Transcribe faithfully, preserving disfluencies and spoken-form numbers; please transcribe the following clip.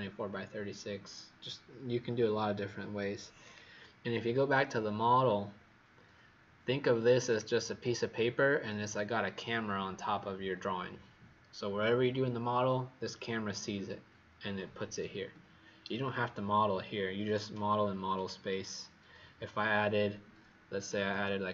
twenty-four by thirty-six. Just you can do a lot of different ways. And if you go back to the model, think of this as just a piece of paper, and it's like got a camera on top of your drawing. So wherever you do in the model, this camera sees it and it puts it here. You don't have to model here, you just model in model space. If I added, let's say I added like